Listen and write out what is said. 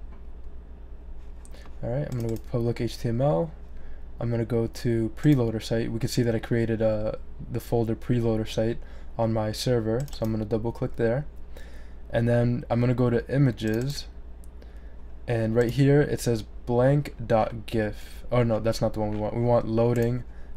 Alright, I'm going to go to public HTML. I'm going to go to preloader site. We can see that I created the folder preloader site on my server, so I'm going to double click there. And then I'm going to go to images, and right here it says blank.gif. Oh no, that's not the one we want. We want loading